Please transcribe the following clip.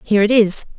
Here it is.